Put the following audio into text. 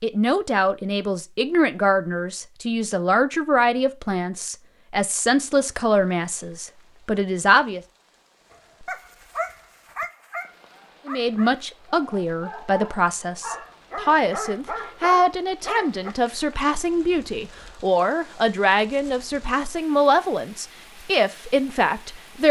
It no doubt enables ignorant gardeners to use a larger variety of plants as senseless color masses, but it is obvious made much uglier by the process. Hyacinth had an attendant of surpassing beauty, or a dragon of surpassing malevolence, if, in fact,